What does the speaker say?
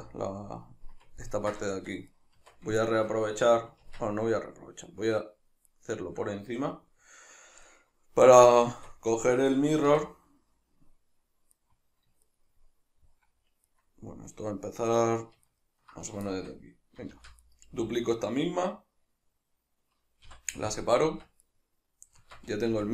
esta parte de aquí. Voy a reaprovechar, bueno, no voy a reaprovechar, voy a hacerlo por encima para coger el mirror. Bueno, esto va a empezar más o menos desde aquí. Venga, duplico esta misma, la separo, ya tengo el